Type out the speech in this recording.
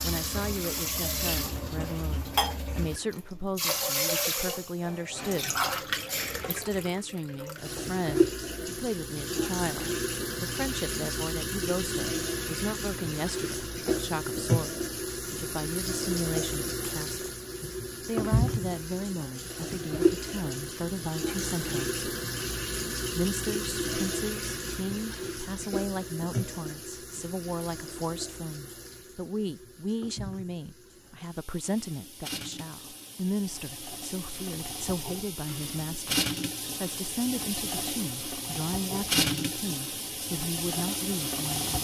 When I saw you at your chateau at Gravelines, I made certain proposals to you which you perfectly understood. Instead of answering me as a friend, you played with me as a child. The friendship, therefore, that you boast of was not broken yesterday by the shock of swords, but by your dissimulation of the castle. They arrived at that very moment at the gate of the town, guarded by 2 sentinels. Ministers, princes, kings pass away like mountain torrents, civil war like a forest flame. But we shall remain. I have a presentiment that we shall. The minister, so feared, so hated by his master, has descended into the tomb, drawing after him the king, whom he would not leave alone.